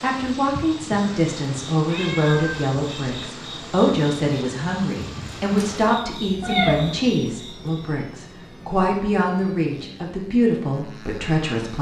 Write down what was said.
After walking some distance over the road of yellow bricks, Ojo said he was hungry and would stop to eat some bread and cheese, little bricks, quite beyond the reach of the beautiful but treacherous planet.